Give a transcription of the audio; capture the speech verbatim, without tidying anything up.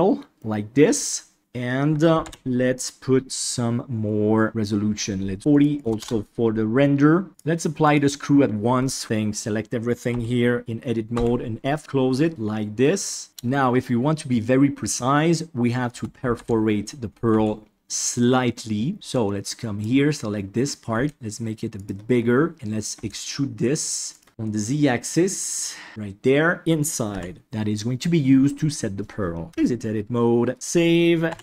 like this. And uh, let's put some more resolution. Let's forty also for the render. Let's apply the screw at once thing. Select everything here in edit mode and F, close it like this. Now, if we want to be very precise, we have to perforate the pearl slightly. So let's come here, select this part. Let's make it a bit bigger and let's extrude this on the z-axis right there inside. That is going to be used to set the pearl. Exit edit mode, save,